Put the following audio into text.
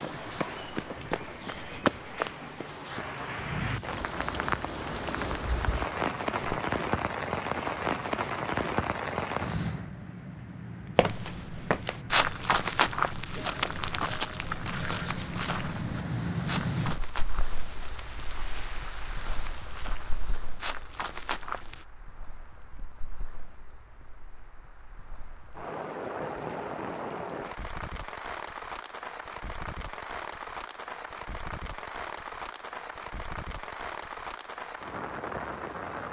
(no speech)